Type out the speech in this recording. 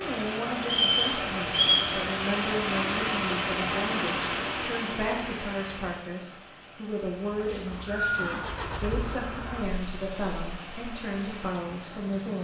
One of the defensemen that remembered no rudiments of his language turned back to Tarsarchus, who with a word and a gesture gave some command to the fellow, and turned to follow his familiar.